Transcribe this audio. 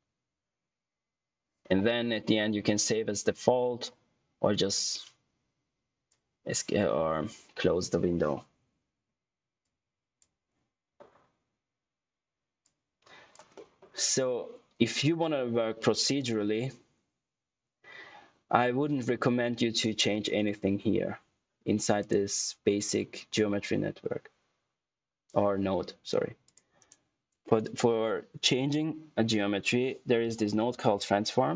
And then at the end you can save as default or just escape or close the window. So if you want to work procedurally, I wouldn't recommend you to change anything here inside this basic geometry network or node, sorry. For changing a geometry, there is this node called transform.